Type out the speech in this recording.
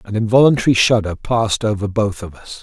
An involuntary shudder passed over both of us.